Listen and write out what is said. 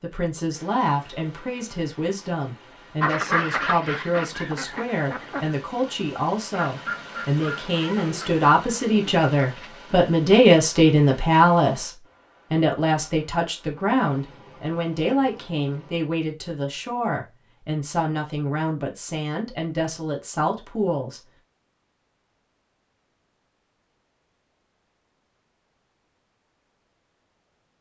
The princes laughed and praised his wisdom, and Alcinous called the heroes to the square, and the Colchi also, and they came and stood opposite each other, but Medea stayed in the palace. And at last they touched the ground, and when daylight came they waded to the shore, and saw nothing round but sand and desolate salt pools.